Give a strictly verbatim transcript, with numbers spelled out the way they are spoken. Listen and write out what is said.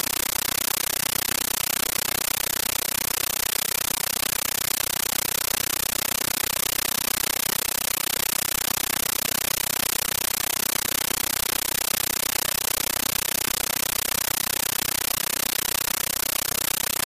(no speech)